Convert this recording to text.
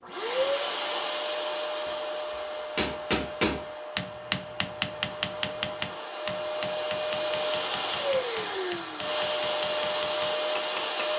(no speech)